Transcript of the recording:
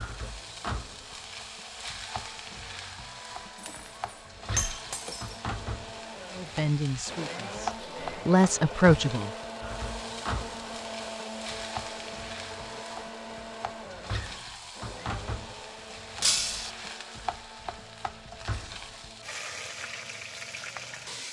Bending sweetness. Less approachable.